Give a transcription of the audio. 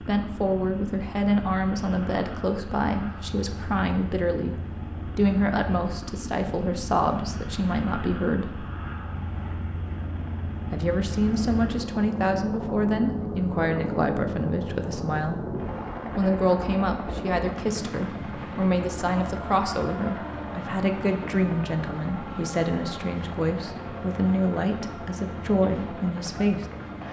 bent forward with her head and arms on the bed close by. She was crying bitterly, doing her utmost to stifle her sobs that she might not be heard. "Have you ever seen so much as 20,000 before then?" inquired Nikolai Parfenovitch with a smile. When the girl came up, she either kissed her, or made the sign of the cross over her. "I've had a good dream, gentlemen," he said in a strange voice, with a new light, as of joy, in his face.